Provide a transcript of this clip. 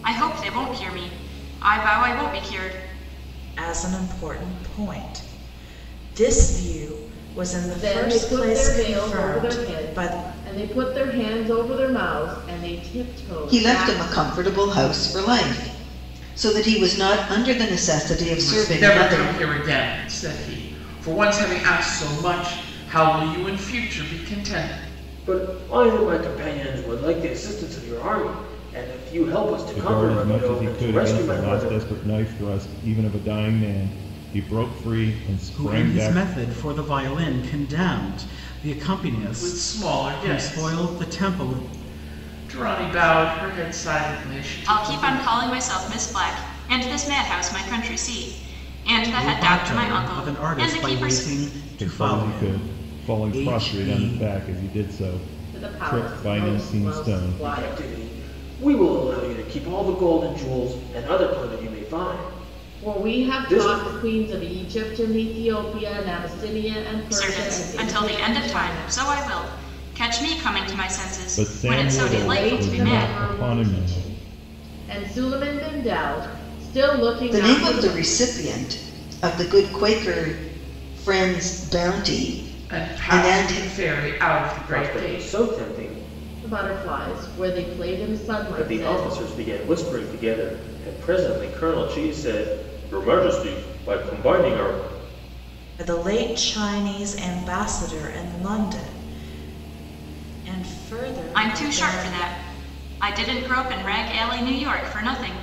I hope they won't cure me. I vow I won't be cured. As an important point, this view was in the first place confirmed by and they put their hands over their mouths and they tiptoed. He left them a comfortable house for life, so that he was not under the necessity of serving another. Never come here again, said he. For once having asked so much, how will you in future be contented? But I and my companions would like the assistance of your army, and if you help us to conquer Rapido and to rescue my mother. Desperate knife thrust, even of a dying man, he broke free and sprang back. Who in his method for the violin condemned the accompanists with smaller gifts, spoiled the temple. Durrani bowed her head silently. I'll keep on calling myself Miss Black, and this madhouse my country seat, and the head doctor my uncle, and the keeper's to follow him, falling prostrate on his back as he did so, tripped by an unseen stone. We will allow you to keep all the gold and jewels and other plunder you may find. For we have taught the queens of Egypt and Ethiopia and Abyssinia and Persia servants until the end of time, so I will. Catch me coming to my senses when it's so delightful to be mad. And Suleiman bin Daud, still looking. The name of the recipient of the good Quaker friend's bounty and the fairy out of the great gate. So tempting. The butterflies, where they played in the sunlight. But the officers began whispering together, and presently Colonel Cheese said, Your Majesty, by combining our... The late Chinese ambassador in London. And further... I'm too sharp for that. I didn't grow up in Rag Alley, New York for nothing.